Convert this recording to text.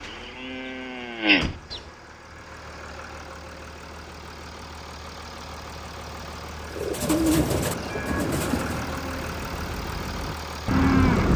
(no speech)